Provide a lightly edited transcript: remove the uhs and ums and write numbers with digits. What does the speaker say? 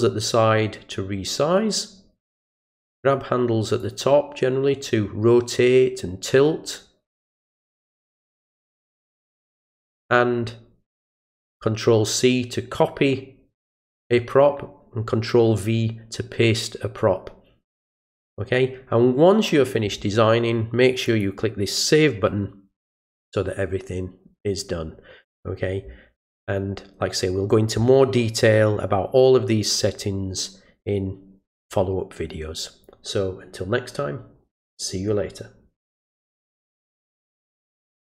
at the side to resize, grab handles at the top generally to rotate and tilt, and Control C to copy a prop and Control V to paste a prop. Okay, and once you're finished designing, make sure you click this Save button so that everything is done. Okay, and like I say, we'll go into more detail about all of these settings in follow-up videos. So until next time, see you later.